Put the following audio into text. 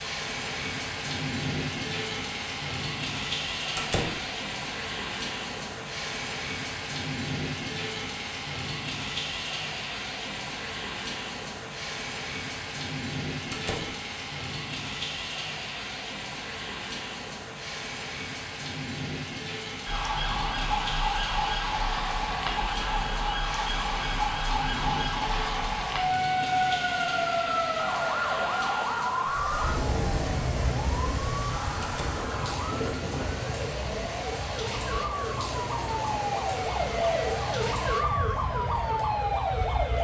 (no speech)